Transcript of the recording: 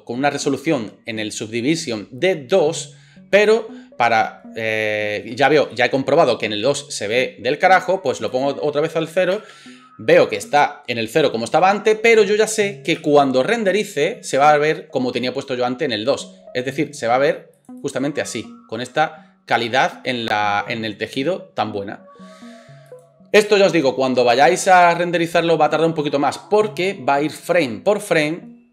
con una resolución en el Subdivision de 2, pero para... ya he comprobado que en el 2 se ve del carajo, pues lo pongo otra vez al 0, veo que está en el 0 como estaba antes, pero yo ya sé que cuando renderice se va a ver como tenía puesto yo antes en el 2, es decir, se va a ver justamente así, con esta calidad en el tejido tan buena. Esto ya os digo, cuando vayáis a renderizarlo va a tardar un poquito más, porque va a ir frame por frame